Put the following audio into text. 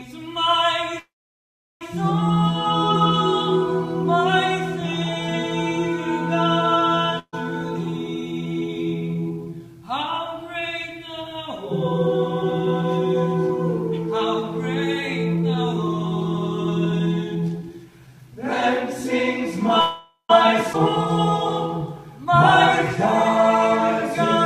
(no speech)